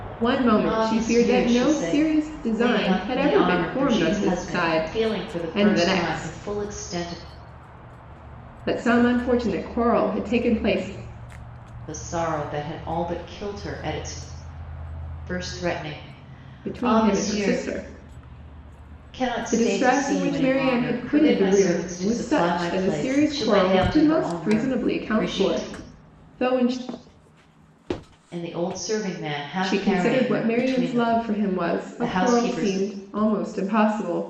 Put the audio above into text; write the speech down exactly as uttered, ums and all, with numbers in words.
One moment oh, she feared that no serious design had ever been formed on his side, and the next, the full extent of that some unfortunate quarrel had taken place. The sorrow that had all but killed her at its first threatening between him and her sister. The distress in which Marianne had quitted the room was such as a serious quarrel could most reasonably account for, though in And the old serving man half she considered what Marianne's love for him was, a quarrel seemed almost impossible.